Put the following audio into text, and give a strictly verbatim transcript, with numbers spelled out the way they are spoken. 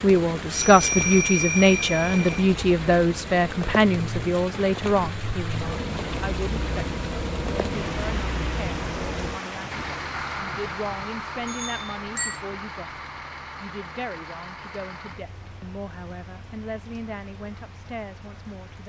We will discuss the beauties of nature and the beauty of those fair companions of yours later on, he remarked. I would expect you to care for the money I spent. You did wrong in spending that money before you got it. You did very wrong to go into debt. And more, however, and Leslie and Annie went upstairs once more to